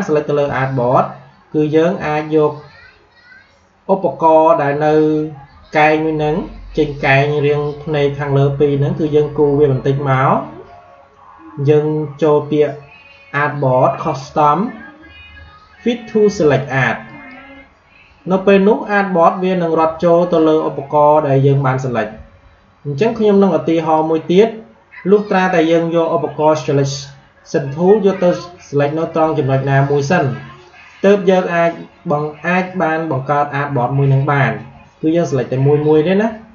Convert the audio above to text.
select color artboard cứ dướng ai dục opco đại nơi cay như nắng trên cay như riêng này thằng lơ pi nắng cứ dướng cu về bản tính máu dưng cho bia artboard custom fit to select art nó bên nút artboard viên nâng rọt cho tôi lơ opco đại dưng bàn select chẳng không nhầm nâng ở tì hò mùi tiết lúc ra tại dưng vô opco select sân thú vô tôi select nó trong chùm lệch nào mùi xanh tớp dơ ai bằng ai ban bằng card artboard mùi nâng bàn cứ dơ select tại mùi đấy ná